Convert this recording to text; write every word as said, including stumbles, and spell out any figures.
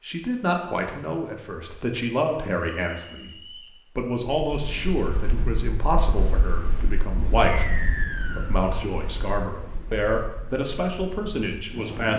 She did not quite know at first that she loved Harry Annesley, but was almost sure that it was impossible for her to become the wife of Mountjoy Scarborough. There that a special personage was passing